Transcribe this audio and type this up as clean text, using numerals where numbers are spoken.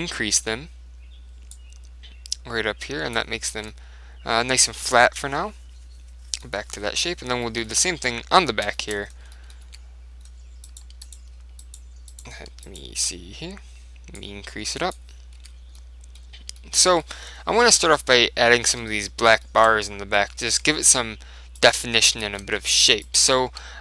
increase them right up here, and that makes them nice and flat for now. Back to that shape, and then we'll do the same thing on the back here. Let me see here. Let me increase it up. So I want to start off by adding some of these black bars in the back, just give it some definition and a bit of shape. So